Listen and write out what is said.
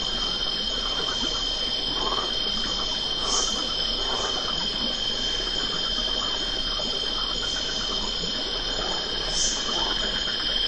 (no speech)